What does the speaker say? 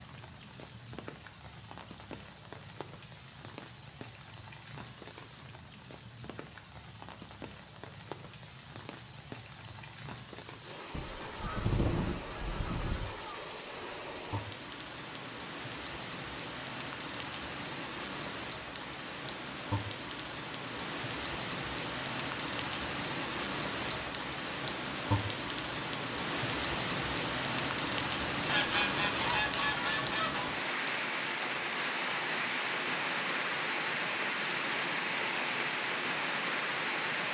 (no speech)